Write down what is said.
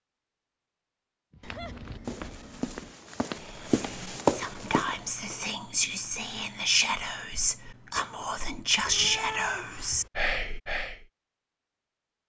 Sometimes the things you see in the shadows are more than just shadows.